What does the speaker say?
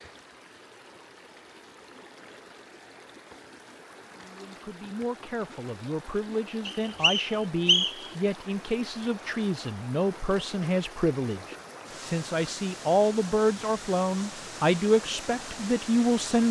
Could be more careful of your privileges than I shall be, yet in cases of treason no person has privilege. Since I see all the birds are flown, I do expect that you will send